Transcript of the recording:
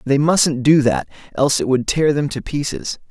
They mustn't do that, else it would tear them to pieces.